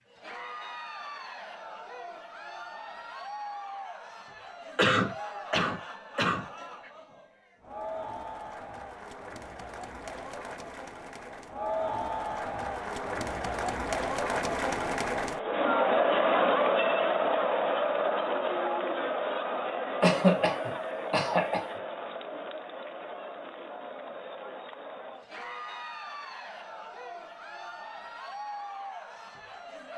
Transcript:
(no speech)